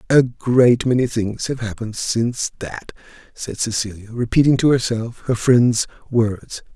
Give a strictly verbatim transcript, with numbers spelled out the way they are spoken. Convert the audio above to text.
A great many things have happened since that, said Cecilia, repeating to herself her friend's words.